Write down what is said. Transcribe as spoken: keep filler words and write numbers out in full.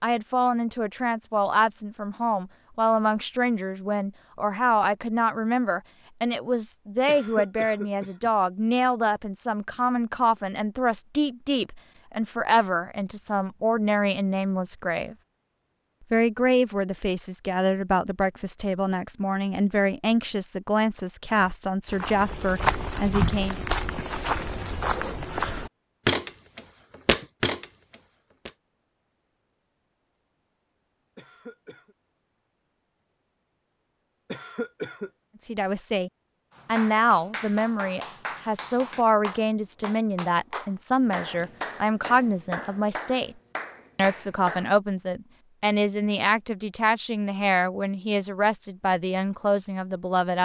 I had fallen into a trance while absent from home, while among strangers, when or how I could not remember, and it was they who had buried me as a dog, nailed up in some common coffin and thrust deep, deep, and forever into some ordinary and nameless grave. Very grave were the faces gathered about the breakfast table next morning, and very anxious the glances cast on Sir Jasper as he came. I would say, and now the memory has so far regained its dominion that, in some measure, I am cognizant of my state. He unearths the coffin, opens it, and is in the act of detaching the hair when he is arrested by the unclosing of the beloved